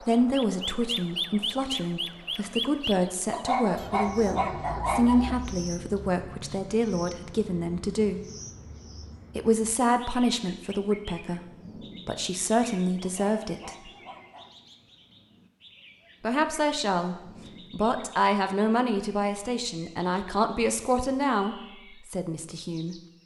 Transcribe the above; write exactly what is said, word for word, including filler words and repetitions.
Then there was a twittering and fluttering as the good birds set to work with a will, singing happily over the work which their dear Lord had given them to do. It was a sad punishment for the woodpecker, but she certainly deserved it. Perhaps I shall, but I have no money to buy a station, and I can't be a squatter now, said Mister Hume.